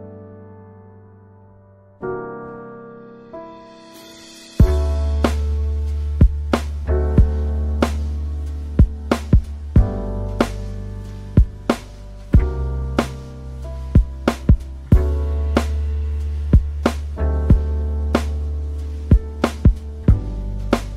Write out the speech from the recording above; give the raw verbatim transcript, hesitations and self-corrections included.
(no speech)